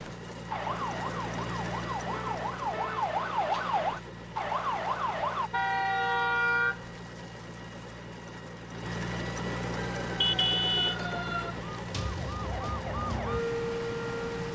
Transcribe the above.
(no speech)